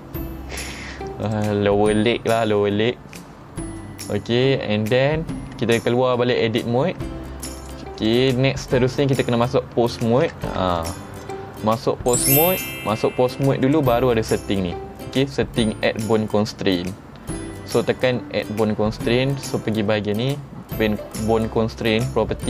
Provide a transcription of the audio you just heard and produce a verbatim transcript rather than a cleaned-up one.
uh, lower leg lah, lower leg. Okay, and then kita keluar balik edit mode. Okay, next seterusnya kita kena masuk post mode. uh, Masuk post mode. Masuk post mode dulu, baru ada setting ni. Okay, setting add bone constraint. So tekan add bone constraint. So pergi bahagian ni, bone constraint property.